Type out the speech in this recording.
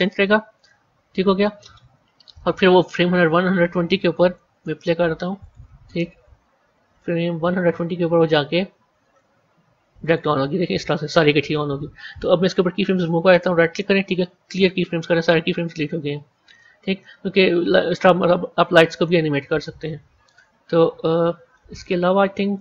10 रहेगा, ठीक हो गया। और फिर वो फ्रेम 120 के ऊपर मैं प्ले करता हूँ, ठीक, फ्रेम 120 के ऊपर वो जाके डायरेक्ट ऑन होगी, देखिए इस तरह से सारी इकट्ठी ऑन होगी। तो अब मैं इसके ऊपर की फ्रेम्स रिमूव कर देता हूँ, राइट क्लिक करें, ठीक है, क्लियर की फ्रेम्स करें, सारे की फ्रेम्स डिलीट हो गए हैं, ठीक, क्योंकि इस तरह आप लाइट्स को भी एनिमेट कर सकते हैं। तो इसके अलावा आई थिंक